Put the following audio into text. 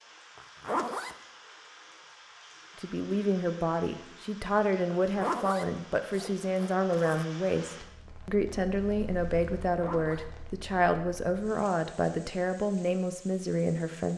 to be leaving her body. She tottered and would have fallen, but for Suzanne's arm around her waist. She greeted tenderly and obeyed without a word. The child was overawed by the terrible, nameless misery in her friend's